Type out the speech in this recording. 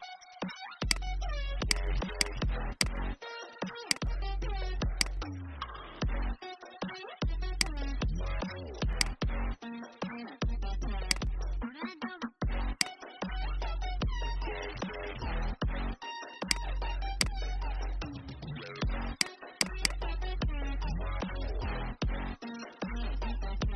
(no speech)